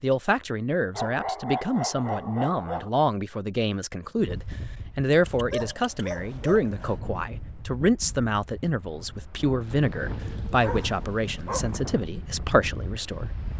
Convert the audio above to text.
The olfactory nerves are apt to become somewhat numbed long before the game is concluded, and therefore it is customary, during the Kokwai, to rinse the mouth at intervals with pure vinegar, by which operation sensitivity is partially restored.